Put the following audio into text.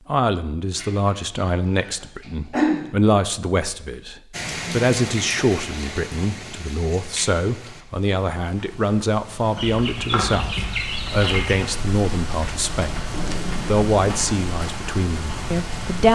Ireland is the largest island next to Britain and lies to the west of it, but as it is shorter than Britain to the north, so, on the other hand, it runs out far beyond it to the south, over against the northern part of Spain, though a wide sea lies between them.